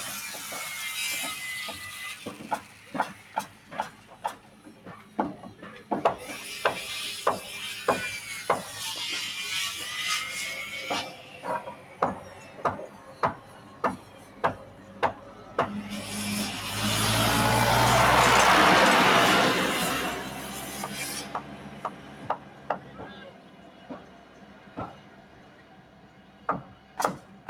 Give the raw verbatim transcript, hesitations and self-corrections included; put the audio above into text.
(no speech)